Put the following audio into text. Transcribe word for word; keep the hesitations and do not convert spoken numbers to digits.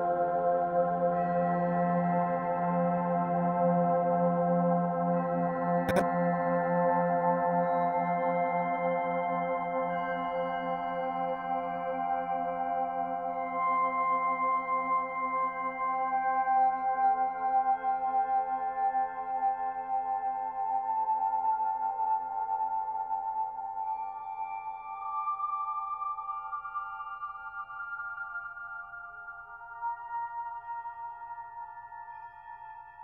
(no speech)